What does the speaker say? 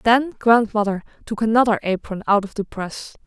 Then grandmother took another apron out of the press.